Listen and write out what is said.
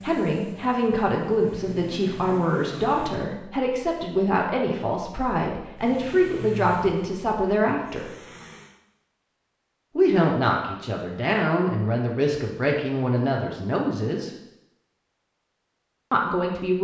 Henry, having caught a glimpse of the Chief Armourer's daughter, had accepted without any false pride, and had frequently dropped in to supper thereafter. "We don't knock each other down, and run the risk of breaking one another's noses." "I'm not going to be